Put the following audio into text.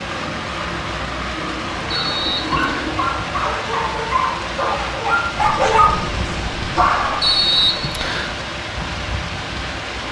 (no speech)